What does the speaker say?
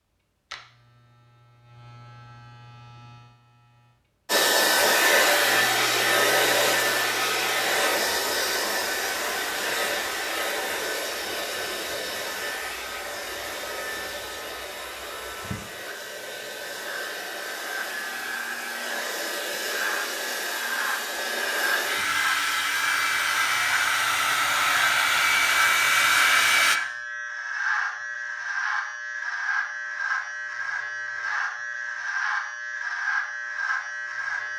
(no speech)